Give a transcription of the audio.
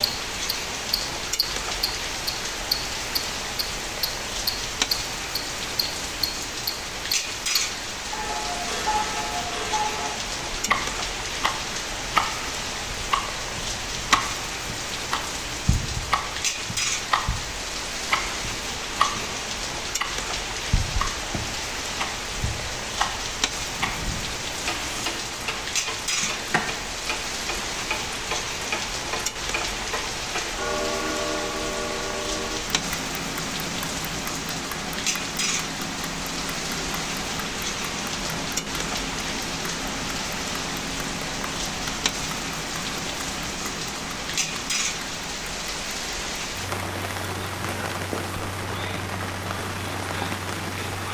(no speech)